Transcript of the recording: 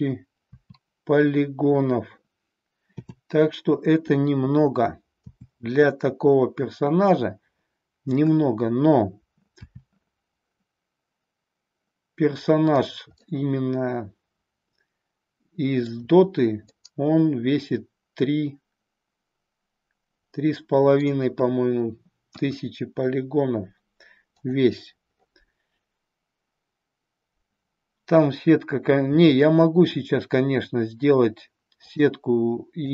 1000 полигонов. Так что это немного для такого персонажа. Немного, но персонаж именно из доты, он весит 3,5, по-моему, 1000 полигонов весь. Там сетка, не, я могу сейчас, конечно, сделать сетку и